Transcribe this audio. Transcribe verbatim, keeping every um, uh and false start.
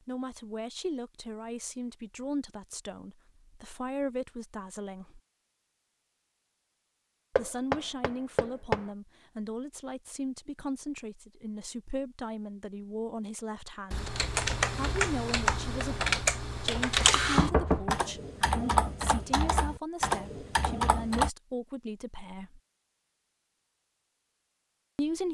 No matter where she looked, her eyes seemed to be drawn to that stone. The fire of it was dazzling. The sun was shining full upon them, and all its light seemed to be concentrated in the superb diamond that he wore on his left hand. Hardly knowing what she was about, Jane took the key into the porch, and, seating herself on the step, she began most awkwardly to pare. News in